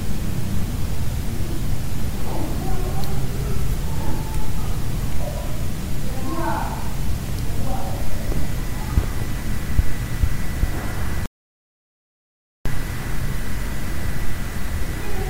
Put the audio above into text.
(no speech)